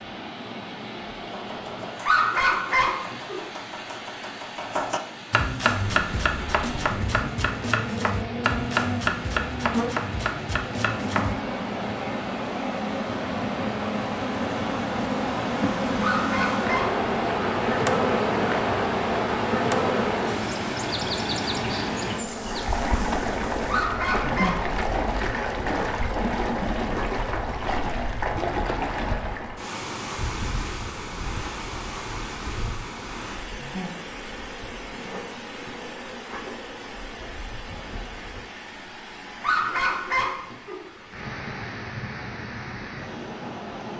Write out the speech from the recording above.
(no speech)